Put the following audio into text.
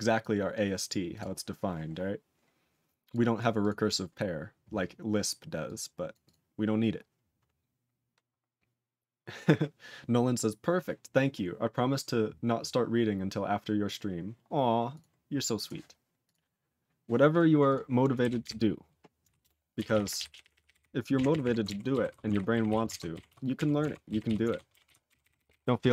exactly our AST, how it's defined, right? We don't have a recursive pair like Lisp does, but we don't need it. Nolan says, perfect, thank you. I promise to not start reading until after your stream. Aw, you're so sweet. Whatever you are motivated to do, because if you're motivated to do it and your brain wants to, you can learn it, you can do it. Don't feel